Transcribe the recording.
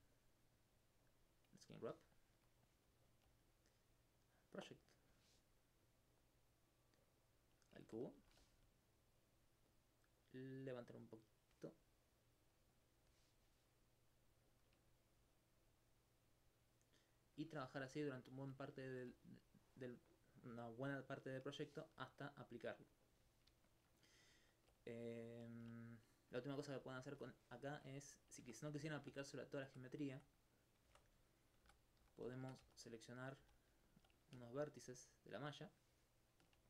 Let's game up. Project. Al cubo. Levantar un poquito. Y trabajar así durante una buena parte del proyecto hasta aplicarlo. La última cosa que pueden hacer acá es, si no quisieran aplicar sobre toda la geometría, podemos seleccionar unos vértices de la malla